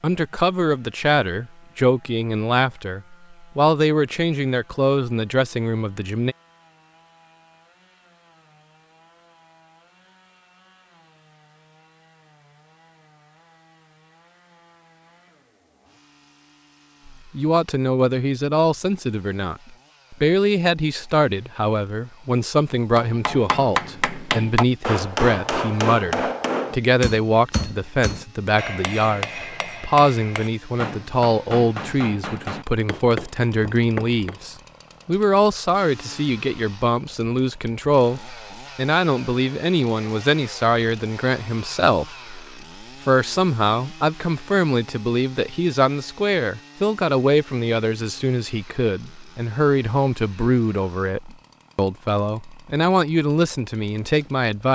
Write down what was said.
Under cover of the chatter, joking, and laughter, while they were changing their clothes in the dressing room of the gymnasium, you ought to know whether he's at all sensitive or not. Barely had he started, however, when something brought him to a halt, and beneath his breath he muttered. Together they walked to the fence at the back of the yard, pausing beneath one of the tall old trees which was putting forth tender green leaves. "We were all sorry to see you get your bumps and lose control, and I don't believe anyone was any sorrier than Grant himself, for somehow I've come firmly to believe that he's on the square." Phil got away from the others as soon as he could, and hurried home to brood over it. "Old fellow, and I want you to listen to me and take my advice.